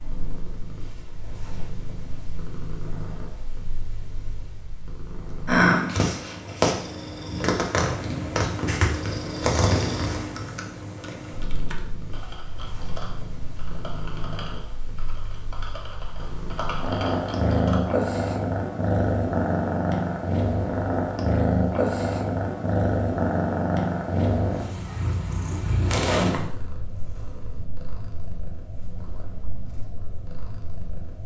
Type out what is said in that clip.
Ah,